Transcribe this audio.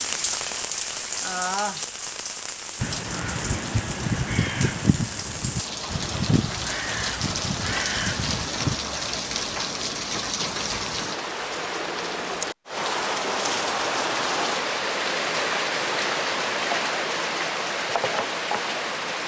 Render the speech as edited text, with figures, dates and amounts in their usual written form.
Ah,